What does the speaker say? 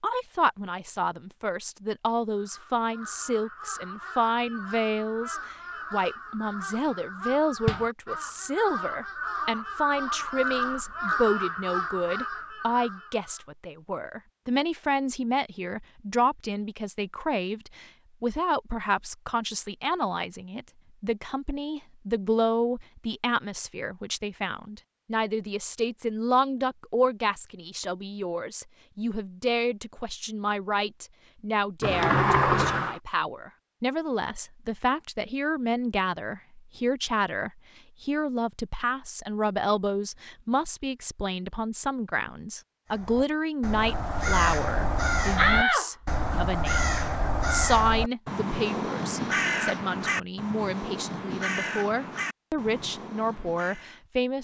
I thought when I saw them first that all those fine silks and fine veils—why, Momzelle, their veils were worked with silver, and fine trimmings boded no good. I guessed what they were." The many friends he met here dropped in because they craved, without perhaps consciously analyzing it, the company, the glow, the atmosphere which they found. "Neither the estates in Languedoc or Gascony shall be yours. You have dared to question my right, now dare to question my power." Nevertheless, the fact that here men gather, here chatter, here love to pass and rub elbows, must be explained upon some grounds. A glittering night flower, the use of a name. "Sign the papers," said Montoni, more impatiently than before. The rich nor poor, famous